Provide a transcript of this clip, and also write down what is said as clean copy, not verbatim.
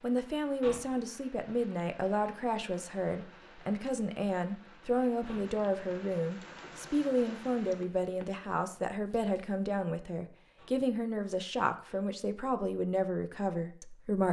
When the family was sound asleep at midnight, a loud crash was heard, and Cousin Anne, throwing open the door of her room, speedily informed everybody in the house that her bed had come down with her, giving her nerves a shock from which they probably would never recover.